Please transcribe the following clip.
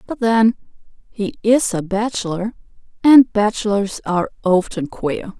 But then, he is a bachelor, and bachelors are often queer.